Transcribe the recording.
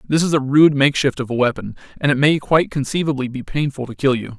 This is a rude makeshift of a weapon, and it may quite conceivably be painful to kill you.